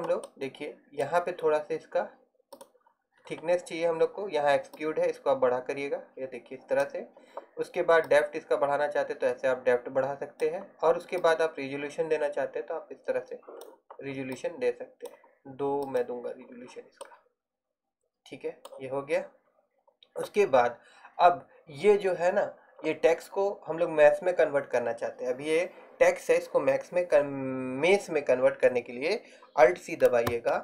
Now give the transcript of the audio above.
हम लोग देखिए यहाँ पे थोड़ा सा इसका थिकनेस चाहिए हम लोग को, यहाँ एक्सक्यूड है, इसको आप बढ़ा करिएगा, ये देखिए इस तरह से। उसके बाद डेप्थ इसका बढ़ाना चाहते तो ऐसे आप डेप्थ बढ़ा सकते हैं, और उसके बाद आप रिजोल्यूशन देना चाहते हैं तो आप इस तरह से रिजोल्यूशन दे सकते हैं। 2 मैं दूंगा रिजोल्यूशन इसका, ठीक है, ये हो गया। उसके बाद अब ये जो है ना, ये टेक्स्ट को हम लोग मैथ्स में कन्वर्ट करना चाहते हैं। अब ये टेक्स्ट है, इसको मेस में कन्वर्ट करने के लिए Alt C दबाइएगा